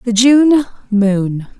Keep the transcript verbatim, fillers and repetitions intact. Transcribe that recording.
The June moon.